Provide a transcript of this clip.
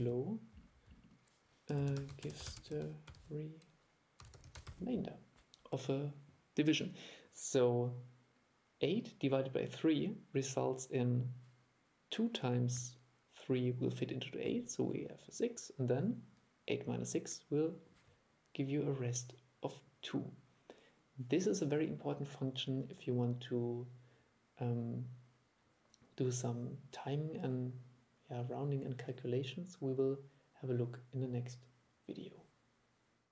Hello, gives the remainder of a division. So 8 divided by 3 results in 2 times 3 will fit into the 8, so we have a 6, and then 8 minus 6 will give you a rest of 2. This is a very important function if you want to do some timing and rounding and calculations. We will have a look in the next video.